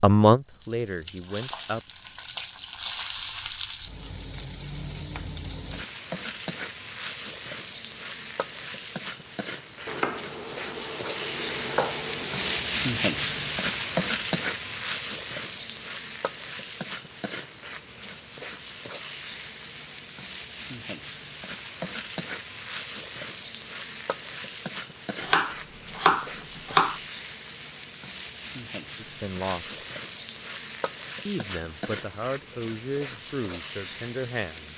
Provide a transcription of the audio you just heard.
A month later, he went up. It's been lost. Eat them, but the hard osiers bruised her tender hands.